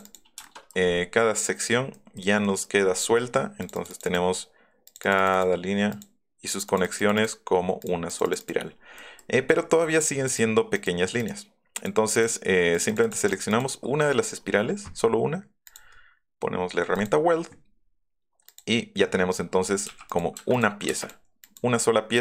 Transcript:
cada sección ya nos queda suelta. Entonces tenemos cada línea y sus conexiones como una sola espiral. Pero todavía siguen siendo pequeñas líneas. Entonces simplemente seleccionamos una de las espirales, solo una. Ponemos la herramienta Weld y ya tenemos entonces como una pieza. Una sola pieza.